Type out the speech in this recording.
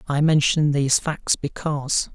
I mention these facts because